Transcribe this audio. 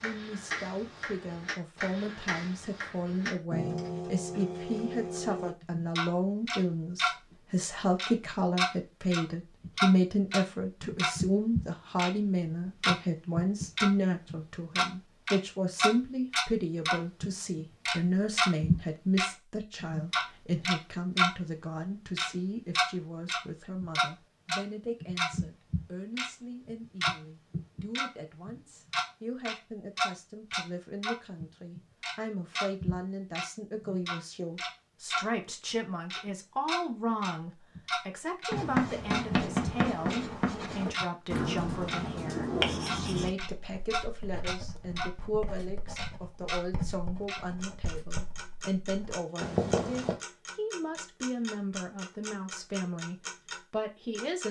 The stout figure of former times had fallen away, as if he had suffered under long illness. His healthy color had faded. He made an effort to assume the hearty manner that had once been natural to him, which was simply pitiable to see. The nursemaid had missed the child and had come into the garden to see if she was with her mother. Benedict answered, earnestly and eagerly, "Do it at once. You have been accustomed to live in the country. I'm afraid London doesn't agree with you." Striped Chipmunk is all wrong, excepting about the end of his tail, interrupted Jumper the Hare. She laid the packet of letters and the poor relics of the old songbook on the table, and bent over him. He must be a member of the mouse family, but he isn't.